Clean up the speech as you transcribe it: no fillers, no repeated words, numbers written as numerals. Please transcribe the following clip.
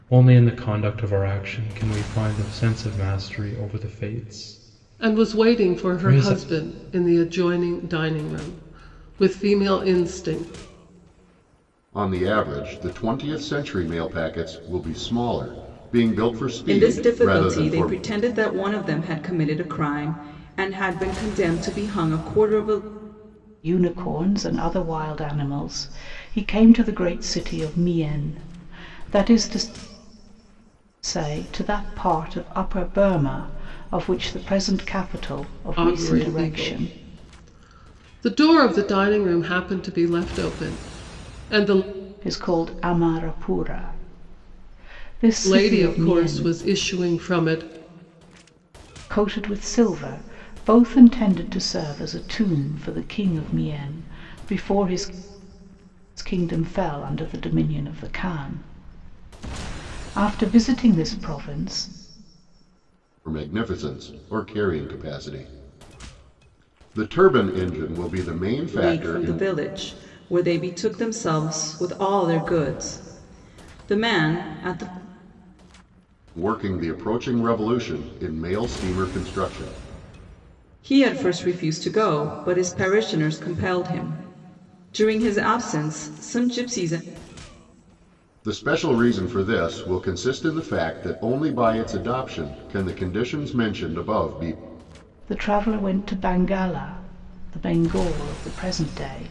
Only in the conduct of our action can we find a sense of mastery over the fates. And was waiting for her husband in the adjoining dining room, with female instinct. On the average, the 20th century mail packets will be smaller, being built for speed. In this difficulty, they pretended that one of them had committed a crime and had been condemned to be hung a quarter of a... unicorns and other wild animals, he came to the great city of Mien, that is to say, to that part of Upper Burma of which the present capital of recent erection. The door of the dining room happened to be left open, and the is called Amarapura. This lady, of course, was issuing from it, coated with silver, both intended to serve as a tomb for the king of Mien before his kingdom fell under the dominion of the Khan. After visiting this province, for magnificence or carrying capacity, the turbine engine will be the main factor from the village, where they betook themselves with all their goods. The man at the working the approaching revolution in mail steamer construction. He at first refused to go, but his parishioners compelled him. During his absence, some gypsies... The special reason for this will consist in the fact that only by its adoption can the conditions mentioned above be... The traveller went to Bangala, the Bengal of the present day,